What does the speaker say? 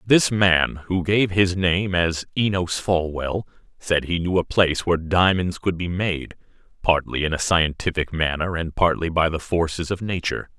This man, who gave his name as Enos Falwell, said he knew a place where diamonds could be made, partly in a scientific manner and partly by the forces of nature.